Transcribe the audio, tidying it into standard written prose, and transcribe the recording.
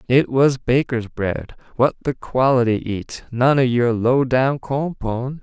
It was baker's bread. What the quality eat, none of your low-down corn pone.